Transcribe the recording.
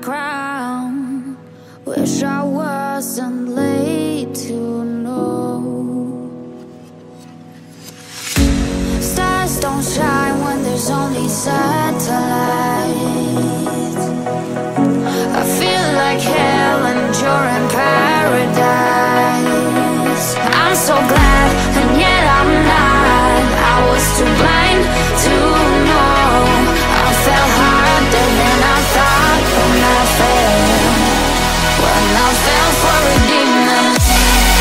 crown. Wish I wasn't late to know. Stars don't shine when there's only satellites. I feel like hell and you're in paradise. I'm so glad and yet I'm not. I was too blind to know. I fell harder than I thought when I fell. When I fell for a demon.